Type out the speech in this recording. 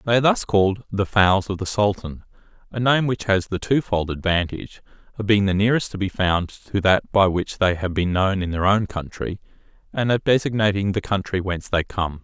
They are thus called the fowls of the Sultan, a name which has the twofold advantage of being the nearest to be found to that by which they have been known in their own country, and of designating the country whence they come.